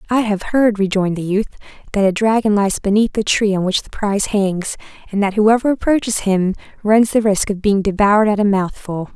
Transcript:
"I have heard," rejoined the youth, "that a dragon lies beneath the tree on which the prize hangs, and that whoever approaches him runs the risk of being devoured at a mouthful."